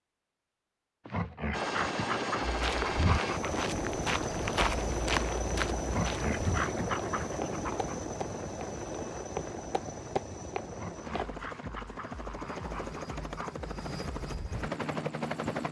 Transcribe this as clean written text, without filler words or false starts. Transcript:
(no speech)